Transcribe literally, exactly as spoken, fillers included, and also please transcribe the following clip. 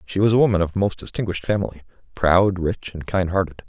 She was a woman of most distinguished family, proud, rich, and kind-hearted.